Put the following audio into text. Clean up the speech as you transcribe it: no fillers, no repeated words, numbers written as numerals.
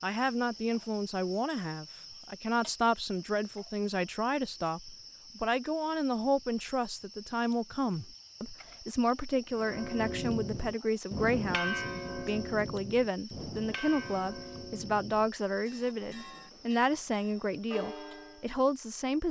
I have not the influence I want to have. I cannot stop some dreadful things I try to stop, but I go on in the hope and trust that the time will come. Is more particular in connection with the pedigrees of greyhounds being correctly given than the Kennel Club is about dogs that are exhibited, and that is saying a great deal. It holds the same position